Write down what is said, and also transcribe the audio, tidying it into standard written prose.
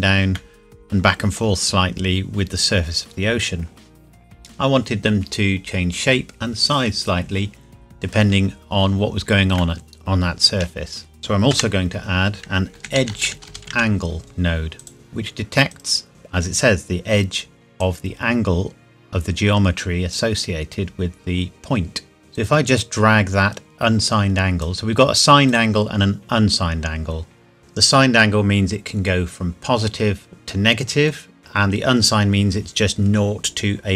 down and back and forth slightly with the surface of the ocean. I wanted them to change shape and size slightly depending on what was going on that surface. So I'm also going to add an edge angle node, which detects, as it says, the edge of the angle of the geometry associated with the point. So if I just drag that unsigned angle, so we've got a signed angle and an unsigned angle. The signed angle means it can go from positive to negative, and the unsigned means it's just 0 to a